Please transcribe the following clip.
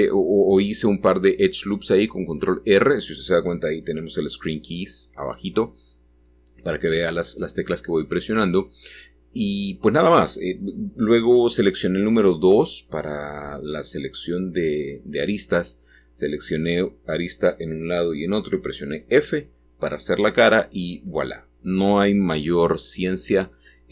o hice un par de edge loops ahí con control R. Si usted se da cuenta, ahí tenemos el screen keys abajito para que vea las teclas que voy presionando. Y pues nada más. Luego seleccioné el número 2 para la selección de aristas. Seleccioné arista en un lado y en otro y presioné F para hacer la cara y voilà. No hay mayor ciencia